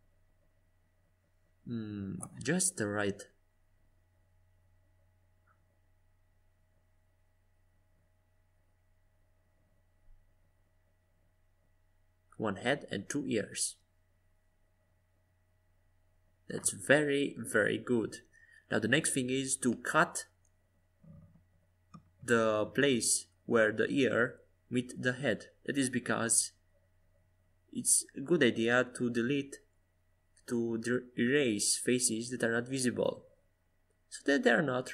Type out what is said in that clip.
Just right. One head and 2 ears. That's very, very good. Now the next thing is to cut the place where the ear meets the head. That is because it's a good idea to erase faces that are not visible, so that they are not